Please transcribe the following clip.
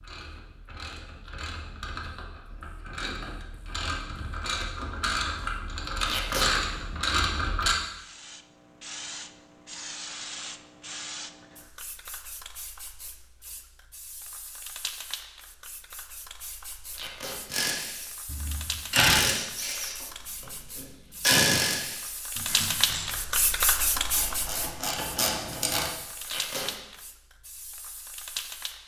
(no speech)